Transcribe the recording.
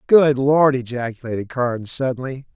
Good Lord, ejaculated Carnes suddenly.